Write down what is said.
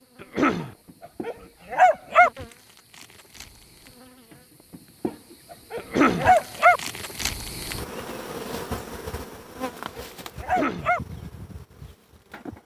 (no speech)